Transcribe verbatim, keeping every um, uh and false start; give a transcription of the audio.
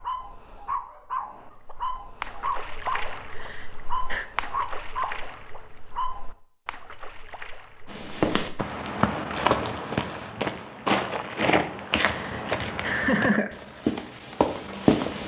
(no speech)